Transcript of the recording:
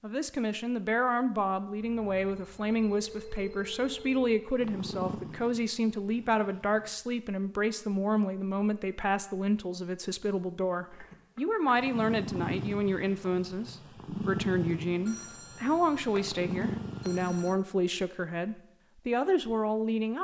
Of this commission, the bare-armed Bob, leading the way with a flaming wisp of paper, so speedily acquitted himself that Cozy seemed to leap out of a dark sleep and embrace them warmly the moment they passed the lintels of its hospitable door. "You were mighty learned tonight, you and your influences," returned Eugene. "How long shall we stay here?" Who now mournfully shook her head. "The others were all leading up.